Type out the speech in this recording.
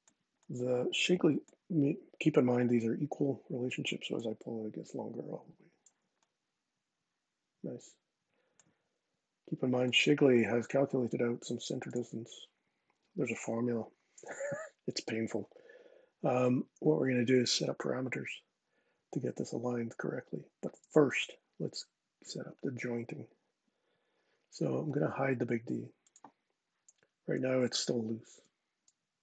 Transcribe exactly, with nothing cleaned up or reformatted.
The Shapley, keep in mind these are equal relationships, so as I pull it, it gets longer all the way. Nice. Keep in mind, Shigley has calculated out some center distance. There's a formula. It's painful. Um, what we're going to do is set up parameters to get this aligned correctly. But first, let's set up the jointing. So I'm going to hide the big D. Right now, it's still loose.